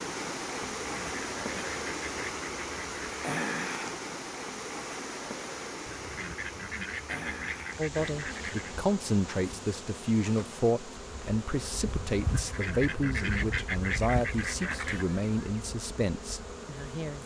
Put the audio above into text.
It concentrates this diffusion of thought and precipitates the vapors in which anxiety seeks to remain in suspense.